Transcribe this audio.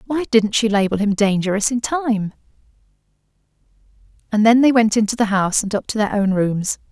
Why didn't she label him dangerous in time? And then they went into the house and up to their own rooms,